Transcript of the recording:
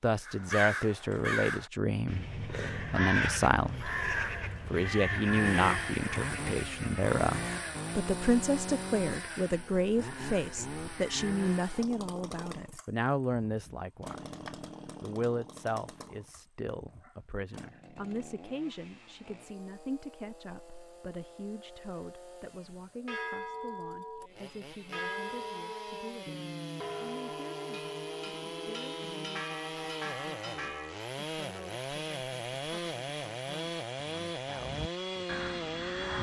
Thus did Zarathustra relate his dream, and then was silent, for as yet he knew not the interpretation thereof. But the princess declared with a grave face that she knew nothing at all about it. But now learn this likewise. The will itself is still a prisoner. On this occasion, she could see nothing to catch up but a huge toad that was walking across the lawn as if she had 100 years to do with it.